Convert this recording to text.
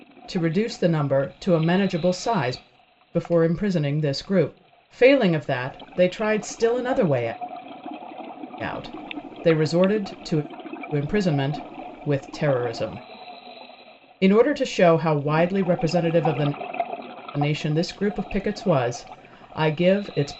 to reduce the number to a manageable size before imprisoning this group. Failing of that, they tried still another way out. They resorted to imprisonment with terrorism. In order to show how widely representative of the nation this group of pickets was, I give its